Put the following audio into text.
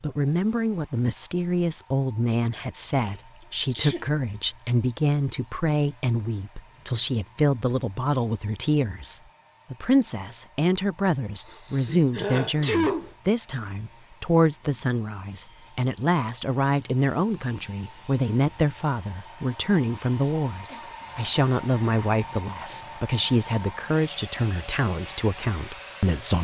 But remembering what the mysterious old man had said, she took courage and began to pray and weep till she had filled the little bottle with her tears. The princess and her brothers resumed their journey, this time towards the sunrise, and at last arrived in their own country, where they met their father, returning from the wars. I shall not love my wife the less, because she has had the courage to turn her talents to account.